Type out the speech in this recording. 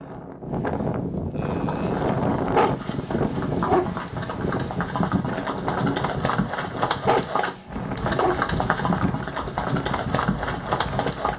(no speech)